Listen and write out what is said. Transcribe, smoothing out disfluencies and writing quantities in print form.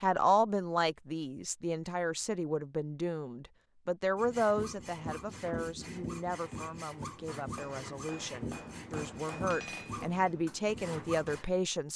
Had all been like these, the entire city would have been doomed. But there were those at the head of affairs who never for a moment gave up their resolution. Others were hurt and had to be taken with the other patients